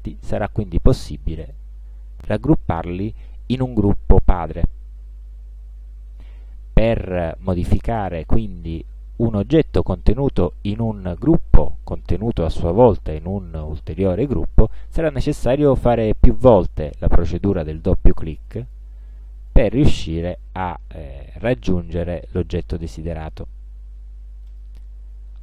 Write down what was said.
sarà quindi possibile raggrupparli in un gruppo padre. Per modificare quindi un oggetto contenuto in un gruppo, contenuto a sua volta in un ulteriore gruppo, sarà necessario fare più volte la procedura del doppio clic per riuscire a raggiungere l'oggetto desiderato.